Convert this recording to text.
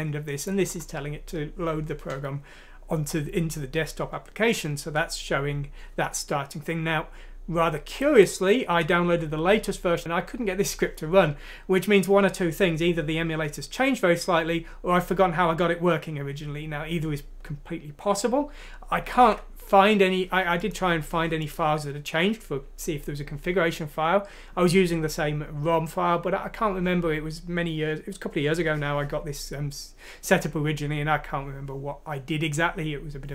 end of this, and this is telling it to load the program into the desktop application. So that's showing that starting thing. Now, rather curiously, I downloaded the latest version. I couldn't get this script to run, which means one or two things. Either the emulator's changed very slightly, or I've forgotten how I got it working originally. Now, either is completely possible. I can't find any. I did try and find any files that had changed see if there was a configuration file. I was using the same ROM file, but I can't remember. It was many years. It was a couple of years ago now. I got this set up originally, and I can't remember what I did exactly. It was a bit